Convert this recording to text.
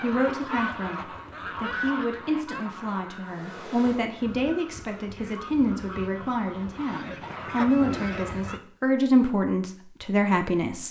He wrote to Catherine that he would instantly fly to her, only that he daily expected his attendance would be required in town, on military business of urgent importance to their happiness.